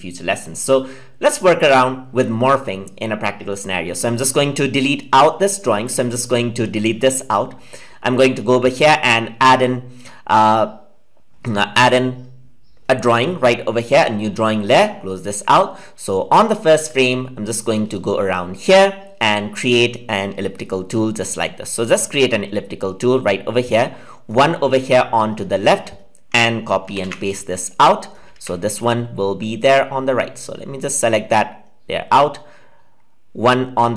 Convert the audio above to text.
future lessons. So let's work around with morphing in a practical scenario. So I'm just going to delete out this drawing. So I'm just going to delete this out. I'm going to go over here and add in a drawing right over here, a new drawing layer, close this out. So on the first frame, I'm just going to go around here and create an elliptical tool just like this. So just create an elliptical tool right over here, one over here onto the left, and copy and paste this out. So this one will be there on the right. So let me just select that there out, one on